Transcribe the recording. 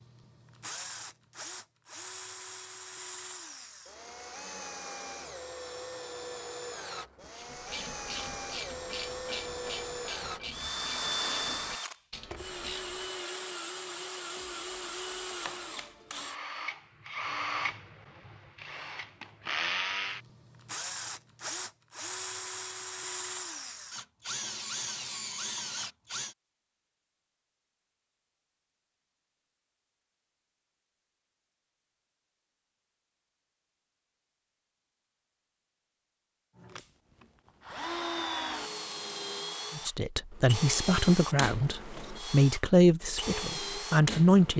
It. Then he spat on the ground, made clay of the spittle, and anointed